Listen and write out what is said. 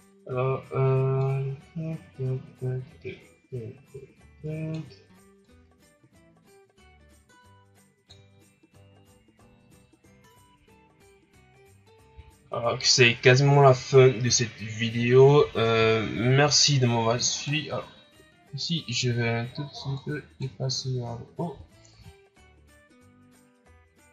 Alors que c'est quasiment la fin de cette vidéo. Merci de m'avoir suivi. Alors, ici je vais un tout petit peu effacer. Oh.